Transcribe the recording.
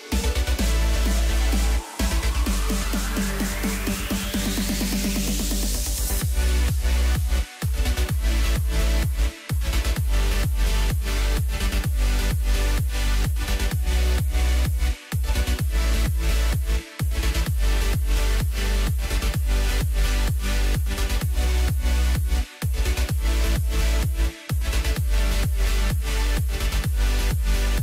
(no speech)